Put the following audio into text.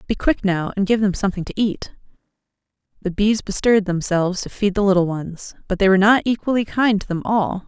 Be quick now and give them something to eat." The bees bestirred themselves to feed the little ones, but they were not equally kind to them all.